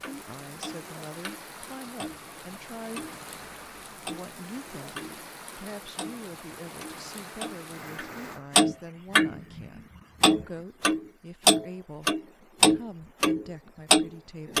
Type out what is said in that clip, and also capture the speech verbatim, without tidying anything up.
I, said the mother, climb up and try what you can do. Perhaps you will be able to see better with your three eyes than one eye can. Oh, goat, if you're able, come and deck my pretty table.